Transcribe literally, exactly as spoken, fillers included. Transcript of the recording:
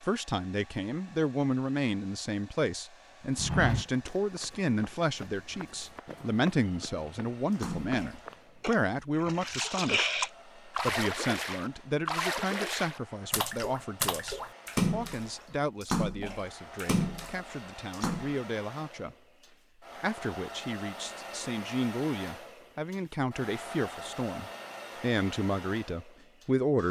First time they came, their woman remained in the same place, and scratched and tore the skin and flesh of their cheeks, lamenting themselves in a wonderful manner, whereat we were much astonished. But we have since learnt that it was a kind of sacrifice which they offered to us. Hawkins, doubtless by the advice of Drake, captured the town of Rio de la Hacha, after which he reached Saint Jean d'Ulloa, having encountered a fearful storm, and to Margarita, with orders